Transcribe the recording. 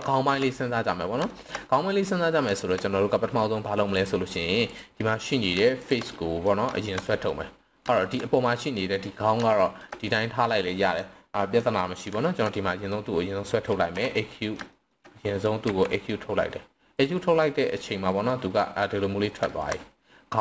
ကောင်းပိုင်းလေးစဉ်းစားကြမယ်ပေါ့နော်ကောင်းပိုင်းလေးစဉ်းစားကြမယ်ဆိုတော့ကျွန်တော်တို့ကပထမဆုံးဘာလုပ်မလဲဆိုလို့ရှိရင်ဒီမှာရှိနေတဲ့ face ကိုပေါ့နော်အရင်ဆွဲထုတ်မယ်အဲ့တော့ဒီအပေါ်မှာရှိနေတဲ့ဒီခေါင်းကတော့ဒီတိုင်းထားလိုက်လေရတယ်ပြဿနာမရှိပေါ့နော်ကျွန်တော်ဒီမှာအရင်ဆုံးသူ့ကိုအရင်ဆုံးဆွဲထုတ်လိုက်မယ် AQ အရင်ဆုံးသူ့ကို AQ ထုတ်လိုက်တယ် AQ ထုတ်လိုက်တဲ့အချိန်မှာပေါ့နော်သူကဒီလိုမျိုးလေးထွက်သွားပြီ